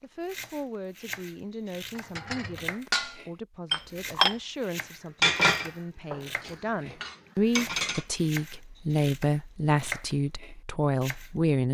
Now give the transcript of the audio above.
The first 4 words agree in denoting something given or deposited as an assurance of something to be given, paid, or done. Fatigue, labour, lassitude, toil, weariness.